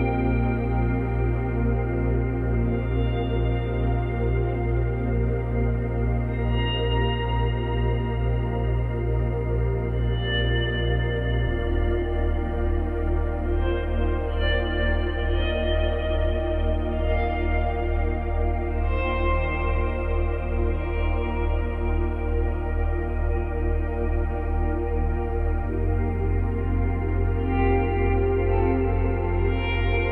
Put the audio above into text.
(no speech)